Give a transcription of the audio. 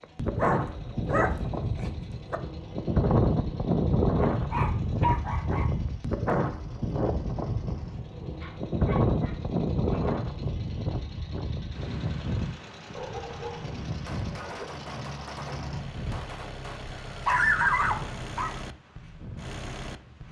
(no speech)